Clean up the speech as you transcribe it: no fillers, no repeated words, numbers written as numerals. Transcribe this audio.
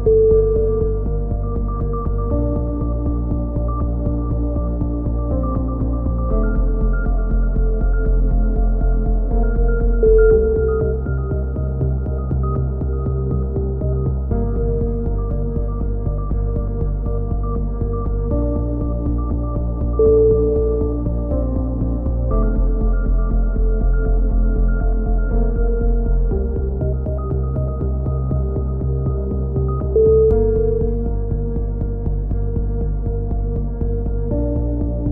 (no speech)